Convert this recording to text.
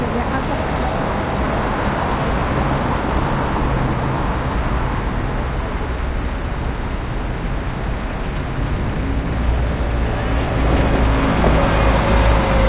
(no speech)